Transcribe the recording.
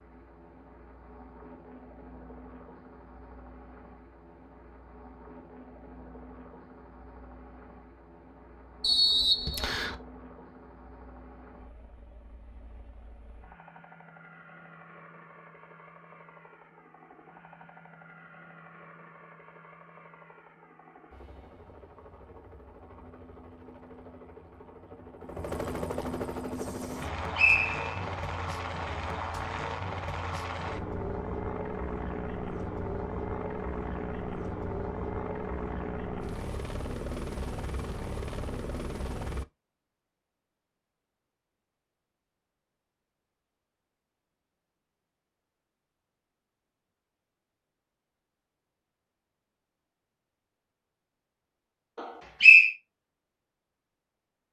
(no speech)